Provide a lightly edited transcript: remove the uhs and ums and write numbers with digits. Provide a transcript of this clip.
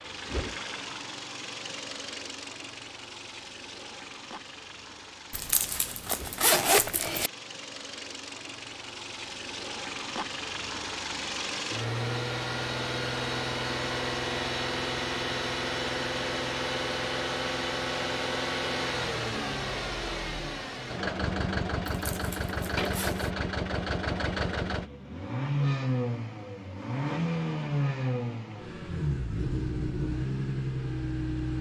(no speech)